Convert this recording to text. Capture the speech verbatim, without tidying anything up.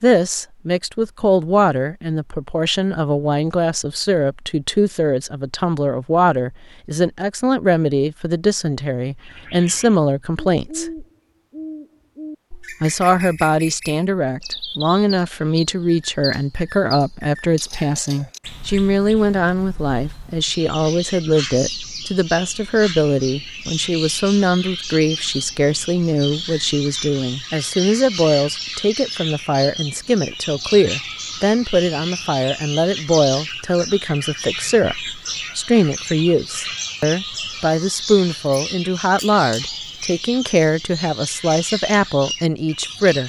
This, mixed with cold water in the proportion of a wineglass of syrup to two-thirds of a tumbler of water, is an excellent remedy for the dysentery and similar complaints. I saw her body stand erect, long enough for me to reach her and pick her up after its passing. She merely went on with life, as she always had lived it, to the best of her ability, when she was so numbed with grief she scarcely knew what she was doing. As soon as it boils, take it from the fire and skim it till clear. Then put it on the fire and let it boil till it becomes a thick syrup. Strain it for use. By the spoonful into hot lard, taking care to have a slice of apple in each fritter.